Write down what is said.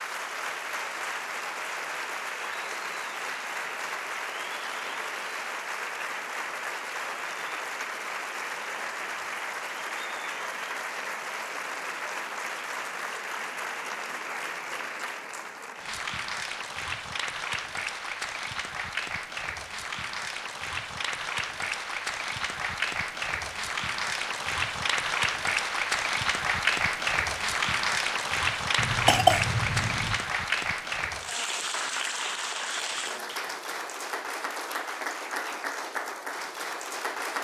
(no speech)